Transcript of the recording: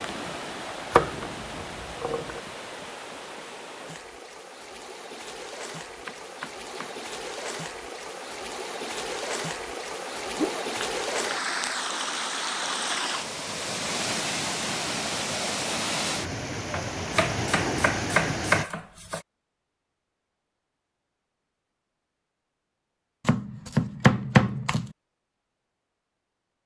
(no speech)